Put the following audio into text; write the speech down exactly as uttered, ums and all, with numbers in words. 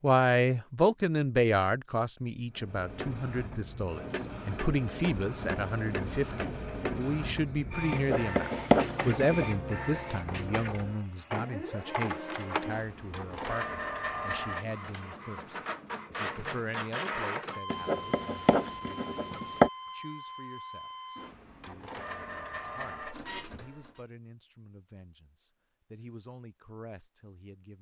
Why, Vulcan and Bayard cost me each about two hundred pistoles, and putting Phoebus at one hundred fifty, we should be pretty near the amount. It was evident that this time the young woman was not in such haste to retire to her apartment as she had been at first. If you prefer any other place set in hours, choose for yourselves. He looked at his heart, that he was but an instrument of vengeance, that he was only caressed till he had given